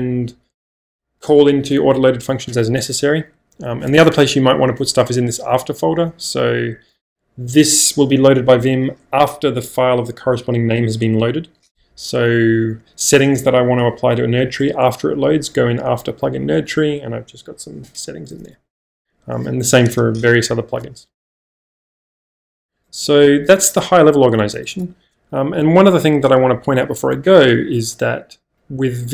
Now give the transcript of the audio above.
and call into autoloaded functions as necessary. And the other place you might want to put stuff is in this after folder. So this will be loaded by Vim after the file of the corresponding name has been loaded. So settings that I want to apply to a nerd tree after it loads go in after plugin nerd tree, and I've just got some settings in there. And the same for various other plugins. So that's the high-level organization. And one other thing that I want to point out before I go is that with